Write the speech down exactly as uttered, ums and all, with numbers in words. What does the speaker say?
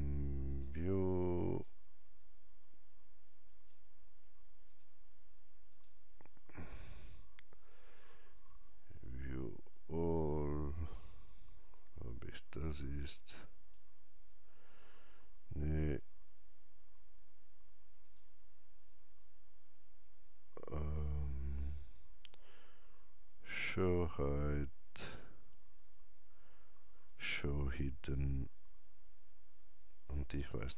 view view all, ob ich das ist, nee, ähm, show height, show hidden, und ich weiß